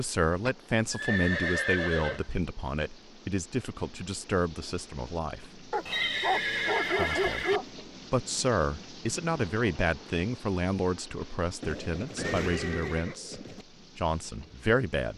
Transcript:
Sir, let fanciful men do as they will, depend upon it. It is difficult to disturb the system of life. But, sir, is it not a very bad thing for landlords to oppress their tenants by raising their rents? Johnson, very bad.